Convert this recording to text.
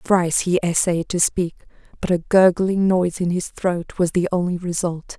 Thrice he essayed to speak, but a gurgling noise in his throat was the only result.